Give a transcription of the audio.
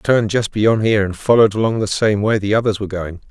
turned just beyond here and followed along the same way the others were going.